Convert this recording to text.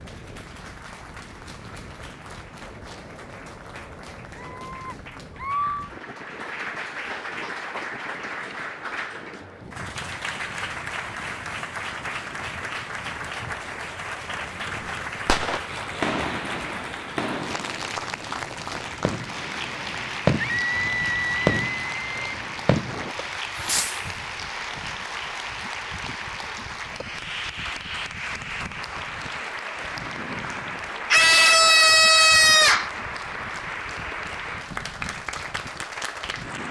(no speech)